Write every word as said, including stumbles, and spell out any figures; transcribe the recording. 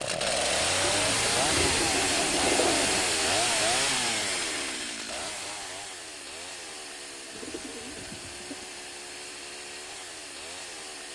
(no speech)